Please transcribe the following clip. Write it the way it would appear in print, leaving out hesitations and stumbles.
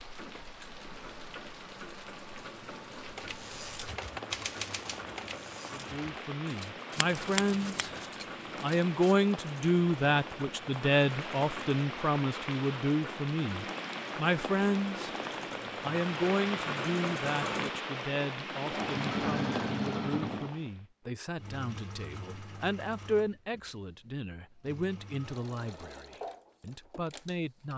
Today for me, my friends, I am going to do that which the dead often promised he would do for me. My friends, I am going to do that which the dead often promised he would do for me. They sat down to table, and after an excellent dinner they went into the library, but made not